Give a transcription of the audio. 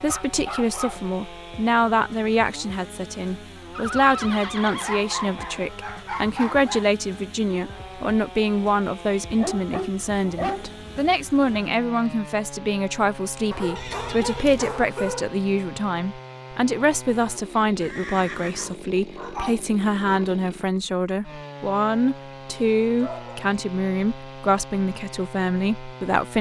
This particular sophomore, now that the reaction had set in, was loud in her denunciation of the trick and congratulated Virginia on not being one of those intimately concerned in it. The next morning everyone confessed to being a trifle sleepy, so it appeared at breakfast at the usual time. "And it rests with us to find it," replied Grace softly, placing her hand on her friend's shoulder. 1, 2, counted Miriam, grasping the kettle firmly, without finishing.